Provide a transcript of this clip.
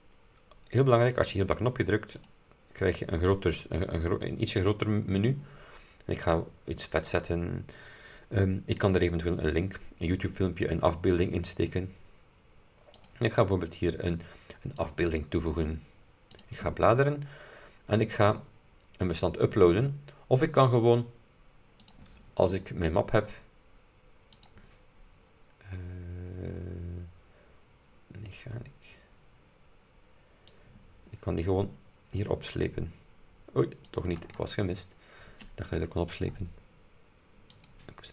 Heel belangrijk, als je hier op dat knopje drukt, krijg je een ietsje groter menu. Ik ga iets vet zetten. Ik kan er eventueel een link, een YouTube filmpje, een afbeelding insteken. Ik ga bijvoorbeeld hier een afbeelding toevoegen. Ik ga bladeren en ik ga een bestand uploaden. Of ik kan gewoon, als ik mijn map heb, ik kan die gewoon hier opslepen. Oei, toch niet, ik was gemist. Ik dacht dat je er kon opslepen. Ik moest